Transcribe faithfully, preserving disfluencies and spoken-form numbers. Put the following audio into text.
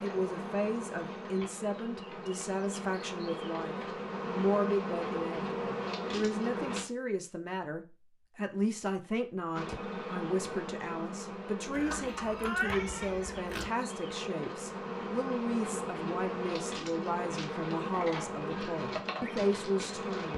It was a phase of incipient dissatisfaction with life, morbid but inevitable. There is nothing serious the matter. At least I think not, I whispered to Alice. The trees had taken to themselves fantastic shapes. Little wreaths of white mist were rising from the hollows of the park. Her face was turned.